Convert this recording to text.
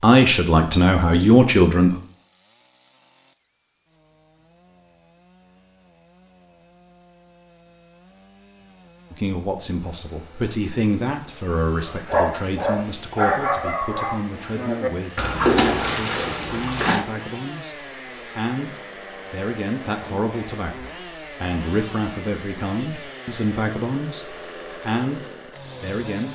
I should like to know how your children of what's impossible. Pretty thing that for a respectable tradesman, Mr. Caudle, to be put upon the treadmill with thieves and vagabonds, and there again that horrible tobacco, and riffraff of every kind, and vagabonds, and there again